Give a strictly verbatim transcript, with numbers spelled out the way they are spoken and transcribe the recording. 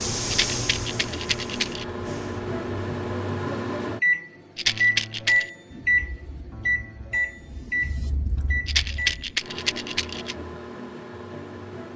(no speech)